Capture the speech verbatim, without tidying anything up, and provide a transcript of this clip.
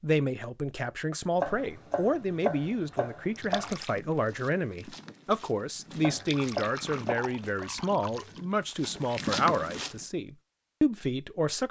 They may help in capturing small prey, or they may be used when the creature has to fight a larger enemy. Of course, these stinging darts are very, very small, much too small for our eyes to see. Tube feet or sucker